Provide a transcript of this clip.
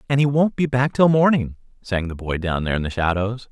and he won't be back till morning," sang the boy down there in the shadows.